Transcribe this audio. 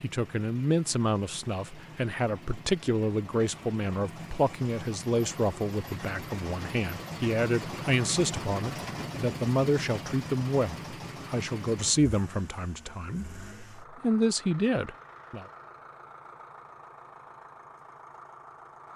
He took an immense amount of snuff and had a particularly graceful manner of plucking at his lace ruffle with the back of one hand. He added, "I insist upon it that the mother shall treat them well. I shall go to see them from time to time." And this he did.